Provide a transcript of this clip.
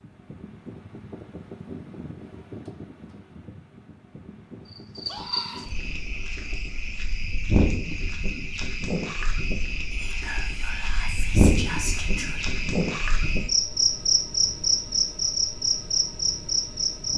(no speech)